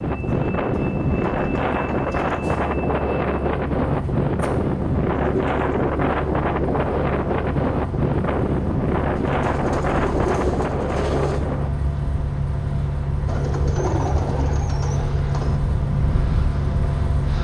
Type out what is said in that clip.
(no speech)